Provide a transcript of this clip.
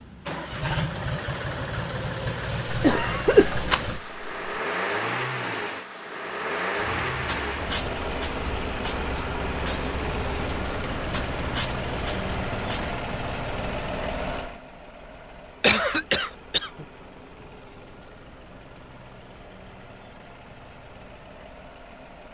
(no speech)